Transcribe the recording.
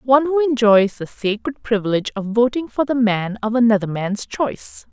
one who enjoys the sacred privilege of voting for the man of another man's choice.